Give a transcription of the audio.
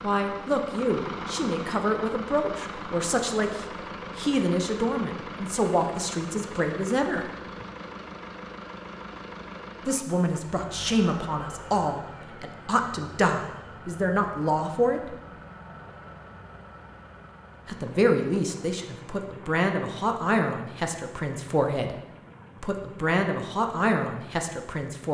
Why, look you, she may cover it with a brooch, or such like heathenish adornment, and so walk the streets as brave as ever. This woman has brought shame upon us all, and ought to die. Is there not law for it? At the very least, they should have put the brand of a hot iron on Hester Prynne's forehead. Put the brand of a hot iron on Hester Prynne's forehead.